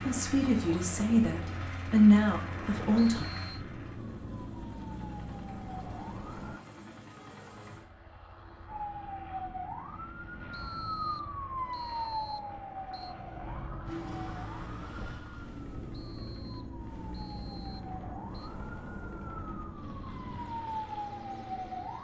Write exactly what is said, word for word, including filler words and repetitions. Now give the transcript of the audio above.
How sweet of you to say that. And now, of all time.